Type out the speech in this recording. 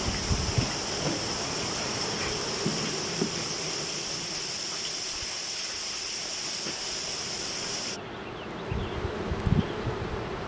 (no speech)